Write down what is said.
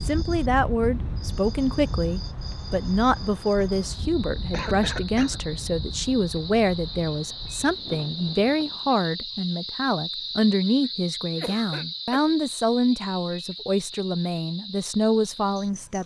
Simply that word, spoken quickly, but not before this Hubert had brushed against her so that she was aware that there was something very hard and metallic underneath his gray gown. Round the sullen towers of Oyster-le-Main, the snow was falling steadily.